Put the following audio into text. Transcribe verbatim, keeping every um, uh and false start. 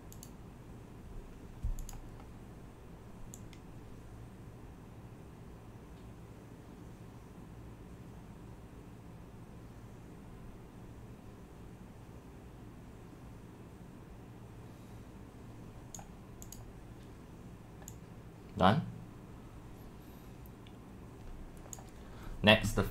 Done. Next, the